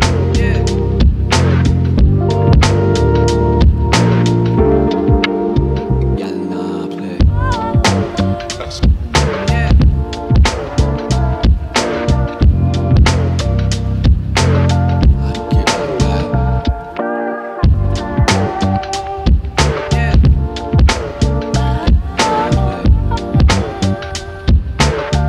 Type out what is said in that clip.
(no speech)